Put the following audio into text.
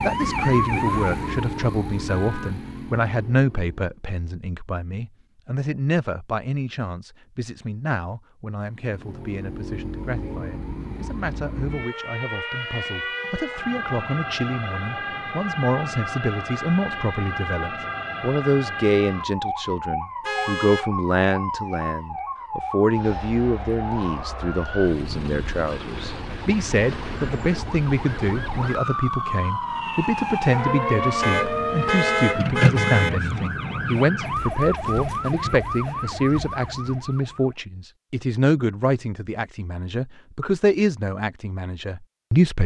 That this craving for work should have troubled me so often, when I had no paper, pens and ink by me, and that it never, by any chance, visits me now, when I am careful to be in a position to gratify it, is a matter over which I have often puzzled. But at 3 o'clock on a chilly morning, one's moral sensibilities are not properly developed. One of those gay and gentle children who go from land to land, affording a view of their knees through the holes in their trousers. B said that the best thing we could do when the other people came would be to pretend to be dead asleep and too stupid to understand anything. He went, prepared for and expecting a series of accidents and misfortunes. It is no good writing to the acting manager, because there is no acting manager. Newspaper